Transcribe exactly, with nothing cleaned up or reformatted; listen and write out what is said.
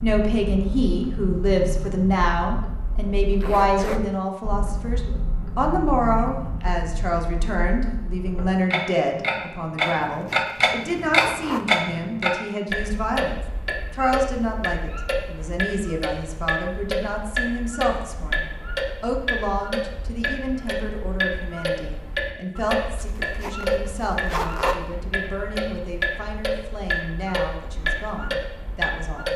No pagan he who lives for the now, and may be wiser than all philosophers. On the morrow, as Charles returned, leaving Leonard dead upon the gravel, it did not seem to him that he had used violence. Charles did not like it. He was uneasy about his father, who did not sing himself this morning. Oak belonged to the even-tempered order of humanity, and felt the secret fusion of himself and Elfrida to be burning with a finer flame now that she was gone. That was all.